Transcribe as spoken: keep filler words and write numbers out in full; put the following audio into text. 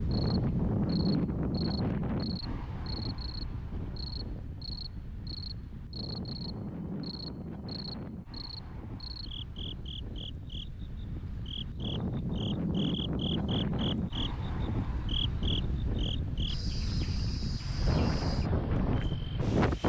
(no speech)